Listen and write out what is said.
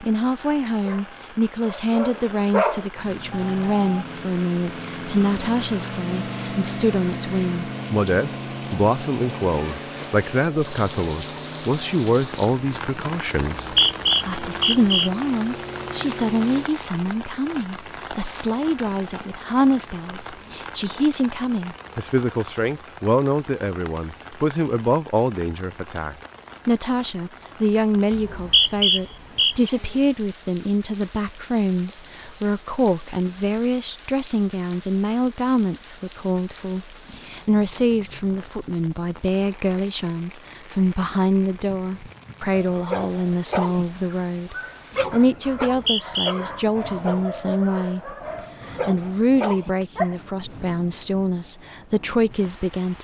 And halfway home, Nicholas handed the reins to the coachman and ran, for a moment, to Natasha's sleigh and stood on its wing. Modest, blossom enclosed, like that of Catullus, was she worth all these precautions? After sitting a while, she suddenly hears someone coming. A sleigh drives up with harness bells. She hears him coming. His physical strength, well known to everyone, put him above all danger of attack. Natasha, the young Melyukov's favourite, disappeared with them into the back rooms, where a cork and various dressing gowns and male garments were called for, and received from the footman by bare girlish arms from behind the door, cradle hole in the snow of the road, and each of the other sleighs jolted in the same way. And rudely breaking the frost-bound stillness, the troikas began to